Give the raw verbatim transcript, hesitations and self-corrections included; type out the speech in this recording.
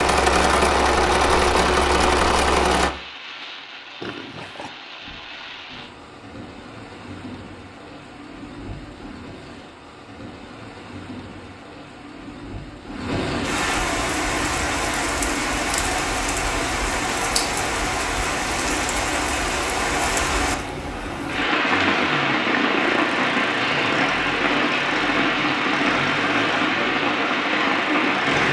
(no speech)